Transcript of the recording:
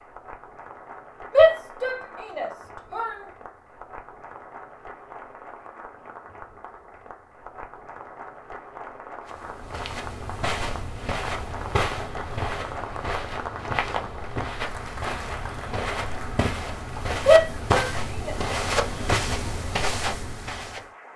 Mr. Penis, turn!